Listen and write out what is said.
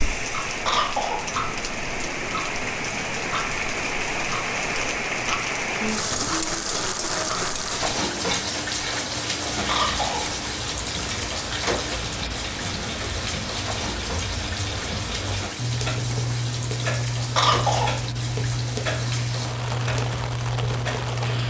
(no speech)